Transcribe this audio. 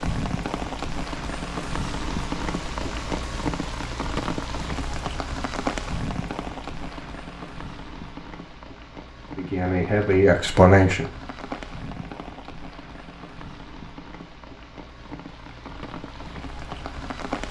Began a heavy explanation.